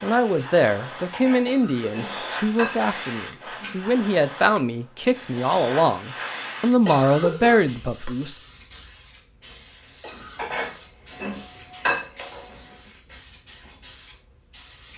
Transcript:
When I was there came an Indian to look after me, who when he had found me, kicked me all along. On the morrow they buried the papoose.